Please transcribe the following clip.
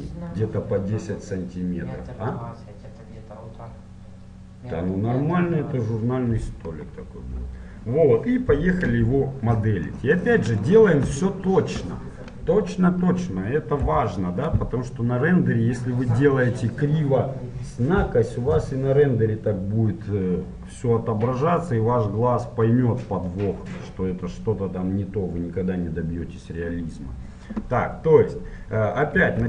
где-то по 10 сантиметров. А? Да, ну нормальный, это журнальный столик такой будет. Вот, и поехали его моделить. И опять же, делаем все точно. Точно, это важно, да, потому что на рендере, если вы делаете криво с накось, у вас и на рендере так будет все отображаться, и ваш глаз поймет подвох, что это что-то там не то, вы никогда не добьетесь реализма. Так, то есть, опять